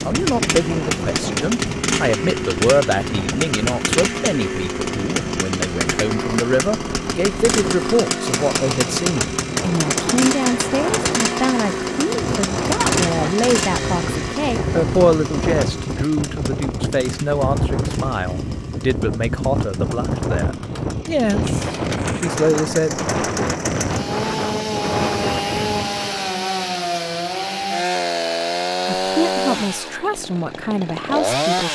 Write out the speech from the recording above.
Are you not begging the question? I admit there were that evening in Oxford many people who, when they went home from the river, gave vivid reports of what they had seen. When I came downstairs, I found I clean forgot where I laid that box of cake. Her poor little jest drew to the Duke's face no answering smile, did but make hotter the blush there. Yes, she slowly said. I can't help mistrust in what kind of a housekeeper